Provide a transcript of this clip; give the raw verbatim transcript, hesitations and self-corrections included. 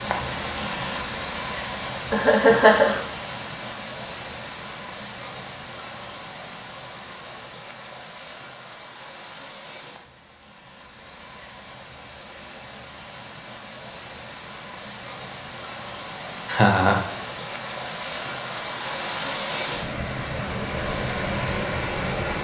(no speech)